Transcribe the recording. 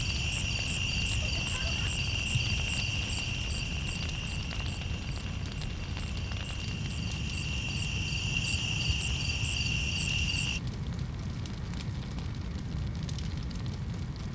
(no speech)